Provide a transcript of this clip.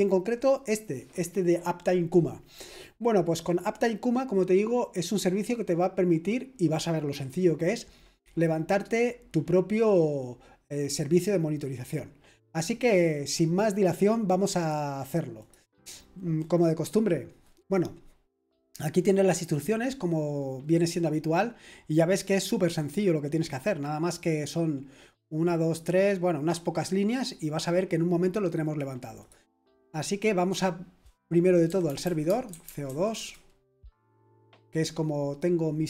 En concreto este de Uptime Kuma. Bueno, pues con Uptime Kuma, como te digo, es un servicio que te va a permitir, y vas a ver lo sencillo que es, levantarte tu propio servicio de monitorización. Así que, sin más dilación, vamos a hacerlo. Como de costumbre, bueno, aquí tienes las instrucciones, como viene siendo habitual, y ya ves que es súper sencillo lo que tienes que hacer, nada más que son 1, 2, 3, bueno, unas pocas líneas, y vas a ver que en un momento lo tenemos levantado. Así que vamos a, primero de todo, al servidor, CO2, que es como tengo mi